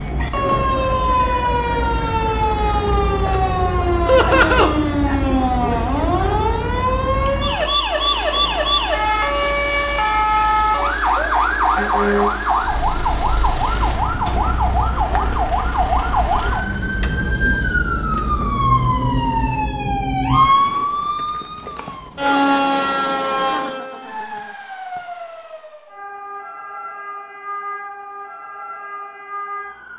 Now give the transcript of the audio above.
(no speech)